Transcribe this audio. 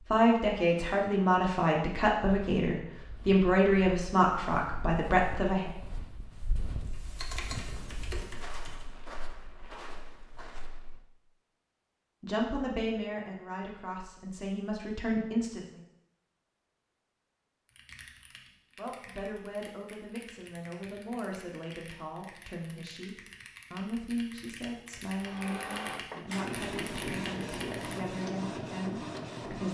5 decades hardly modified the cut of a gaiter, the embroidery of a smock frock by the breadth of a hand. Jump on the bay mare and ride across and say he must return instantly. Well, better wed over the vixen than over the moor, said Laban Tall, turning his sheep. On with me, she said, smiling at him, not trying to together again.